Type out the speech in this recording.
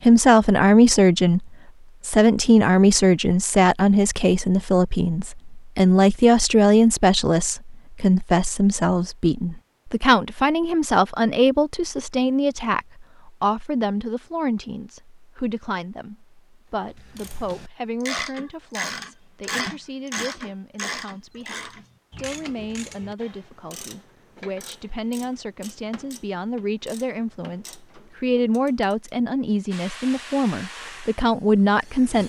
Himself an army surgeon, 17 army surgeons sat on his case in the Philippines, and like the Australian specialists, confessed themselves beaten. The Count, finding himself unable to sustain the attack, offered them to the Florentines, who declined them. But the Pope, having returned to Florence, they interceded with him in the Count's behalf. Still remained another difficulty, which, depending on circumstances beyond the reach of their influence, created more doubts and uneasiness than the former. The Count would not consent